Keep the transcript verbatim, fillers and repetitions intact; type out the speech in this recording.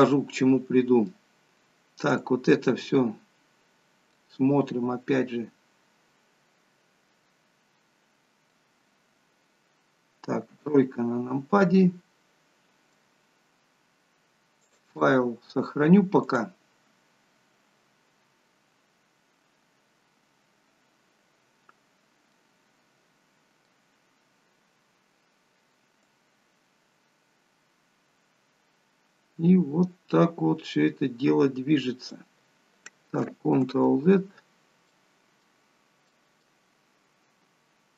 Покажу, к чему приду. Так, вот это все. Смотрим опять же. Так, тройка на нампаде. Файл сохраню пока. И вот так вот все это дело движется. Так, контрол зет.